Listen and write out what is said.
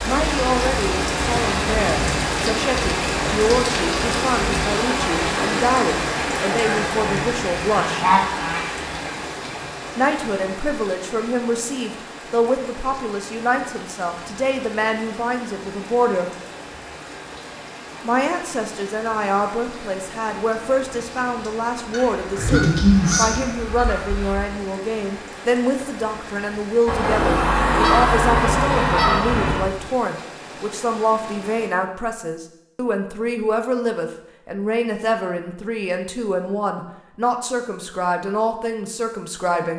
Mind you already was fallen there, Sasheti, Yuochi, Kusan, Kaiichi, and Daru, and they before the ritual blush. Knighthood and privilege from him received, though with the populace unites himself, today the man who binds it with a border. My ancestors and I our birthplace had, where first is found the last ward of the city, by him who runneth in your annual game. Then with the doctrine and the will together, the office apostolical removed like torrent, which some lofty vein outpresses. 2 and 3 whoever liveth, and reigneth ever in 3 and 2 and 1, not circumscribed, and all things circumscribing.